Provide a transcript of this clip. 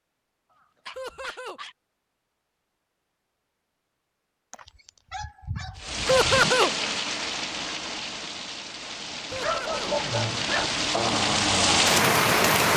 (no speech)